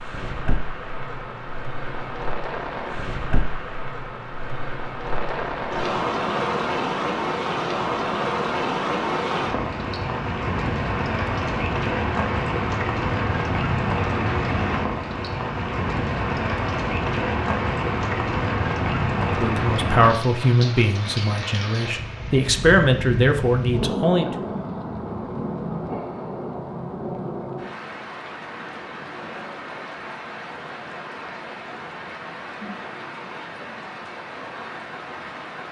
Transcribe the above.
Powerful human beings of my generation. The experimenter therefore needs only to